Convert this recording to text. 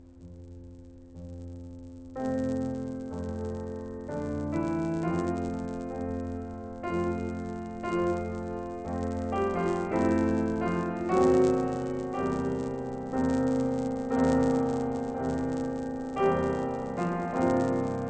(no speech)